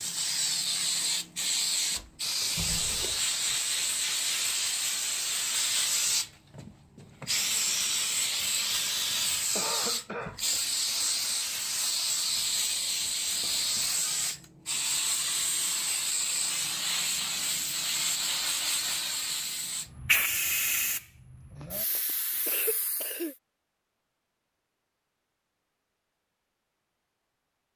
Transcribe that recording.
(no speech)